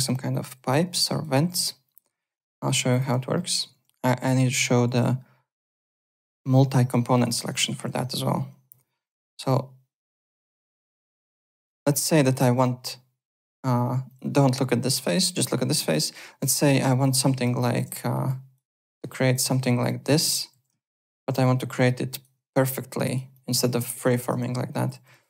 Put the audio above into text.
some kind of pipes or vents. I'll show you how it works. I need to show the multi-component selection for that as well. So let's say that I want, don't look at this face, just look at this face. Let's say I want something like, to create something like this, but I want to create it perfectly instead of freeforming like that.